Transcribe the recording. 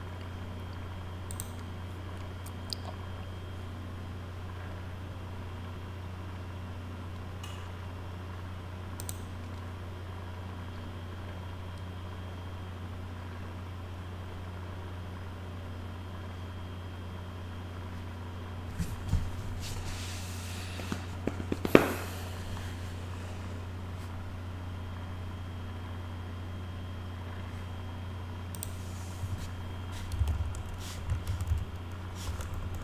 (no speech)